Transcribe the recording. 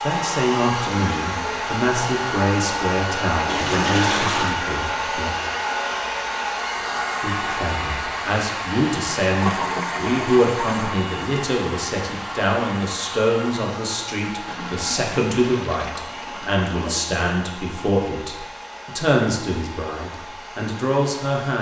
That same afternoon, the massive grey square tower of an ancient temple looked clever. As you descend, we who accompany the litter will set it down on the stones of the street, the second to the right, and will stand before it. He turns to his bride and draws her hand.